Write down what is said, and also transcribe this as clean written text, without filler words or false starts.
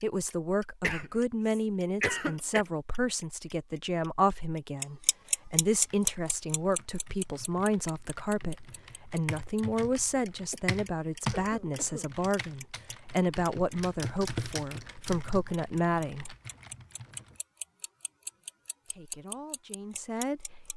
It was the work of a good many minutes and several persons to get the jam off him again, and this interesting work took people's minds off the carpet, and nothing more was said just then about its badness as a bargain, and about what Mother hoped for from coconut matting. "Take it all," Jane said.